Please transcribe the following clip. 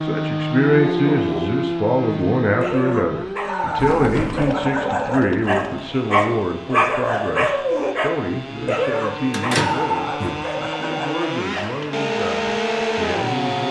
Such experiences as this followed one after another, until in 1863, with the Civil War in full progress, Tony, then 17 years old,